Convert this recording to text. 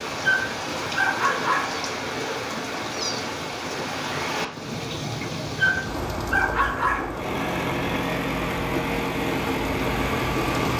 (no speech)